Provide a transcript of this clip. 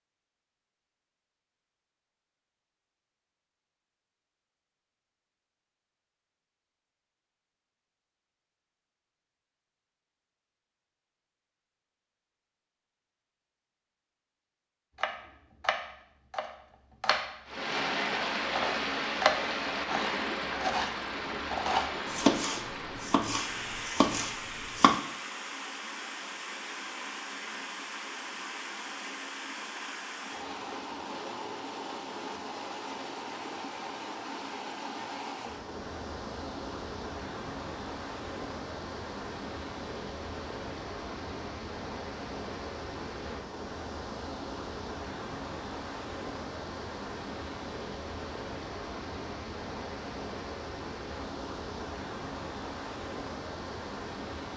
(no speech)